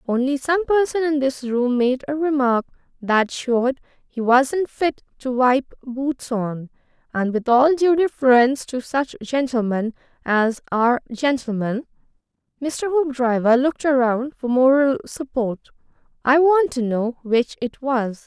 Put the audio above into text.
Only some person in this room made a remark that showed he wasn't fit to wipe boots on, and with all due deference to such gentlemen as are gentlemen, Mr. Hoopdriver looked around for moral support. I want to know which it was.